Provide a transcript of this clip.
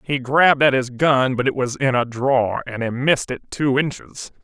He grabbed at his gun, but it was in a drawer, and he missed it 2 inches.